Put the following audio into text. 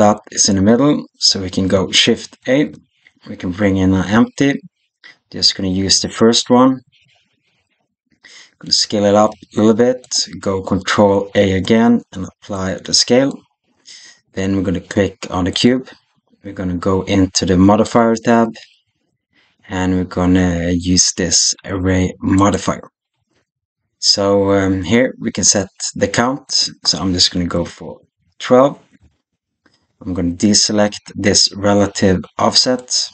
dot is in the middle, so we can go Shift A. We can bring in an empty. Just going to use the first one. Going to scale it up a little bit. Go Control A again and apply the scale. Then we're going to click on the cube. We're going to go into the modifier tab. And we're going to use this array modifier. So here we can set the count. So I'm just going to go for 12. I'm going to deselect this relative offset.